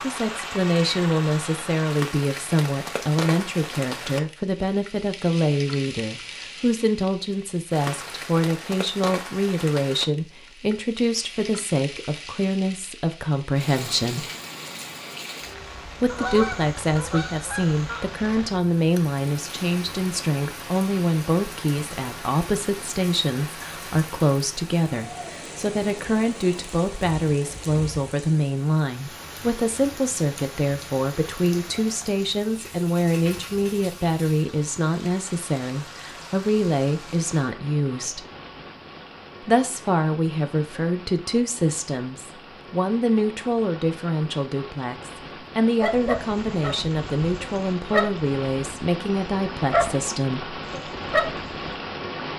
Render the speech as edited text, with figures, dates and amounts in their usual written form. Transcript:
This explanation will necessarily be of somewhat elementary character for the benefit of the lay reader, whose indulgence is asked for an occasional reiteration introduced for the sake of clearness of comprehension. With the duplex, as we have seen, the current on the main line is changed in strength only when both keys at opposite stations are closed together, so that a current due to both batteries flows over the main line. With a simple circuit, therefore, between two stations and where an intermediate battery is not necessary, a relay is not used. Thus far we have referred to two systems, one the neutral or differential duplex, and the other the combination of the neutral and polar relays, making a diplex system.